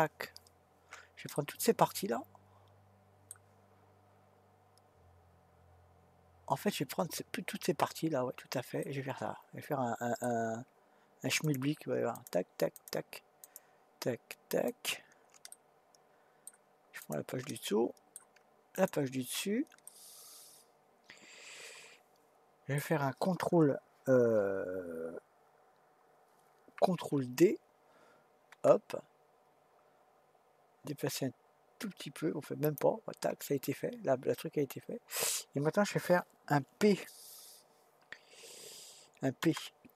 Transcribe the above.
Tac. Je vais prendre toutes ces parties-là. En fait, je vais prendre toutes ces parties-là, ouais, tout à fait. Et je vais faire ça. Je vais faire un schmilblick. Ouais, voilà. Tac, tac, tac. Tac, tac. Je prends la page du dessous. La page du dessus. Je vais faire un CTRL D. Hop. Déplacer un tout petit peu. On fait même pas. Tac, ça a été fait. La truc a été fait. Et maintenant, je vais faire un P. Un P.